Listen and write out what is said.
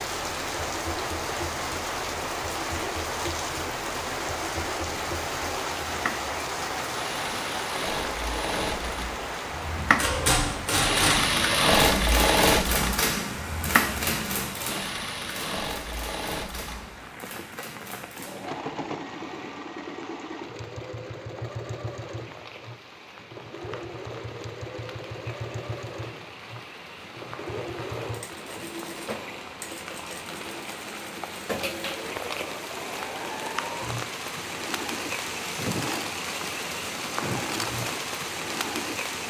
(no speech)